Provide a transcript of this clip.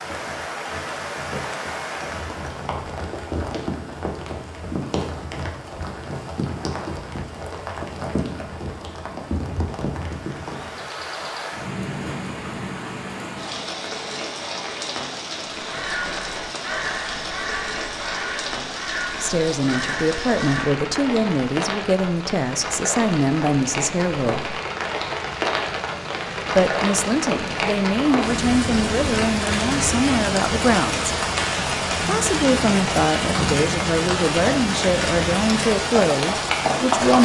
Stairs and entered the apartment where the two young ladies were getting the tasks assigned them by Mrs. Harewood. "But, Miss Linton, they may have returned from the river and are now somewhere about the grounds." Possibly from the thought that the days of her legal guardianship are drawing to a close, which will